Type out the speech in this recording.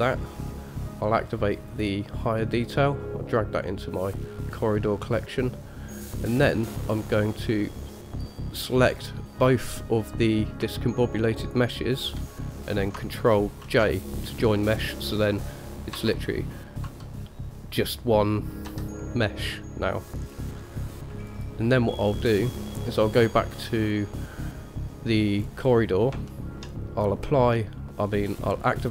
that, I'll activate the higher detail. I'll drag that into my corridor collection, and then I'm going to select both of the discombobulated meshes and then Control J to join mesh, so then it's literally just one mesh now. And then what I'll do is I'll go back to the corridor, I'll activate